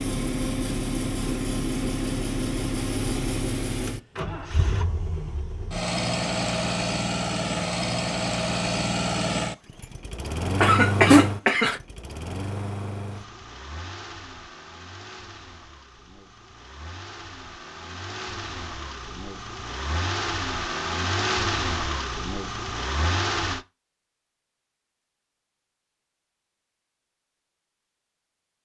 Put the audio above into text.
(no speech)